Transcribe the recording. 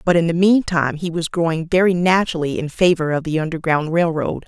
But in the meantime, he was growing very naturally in favor of the Underground Railroad,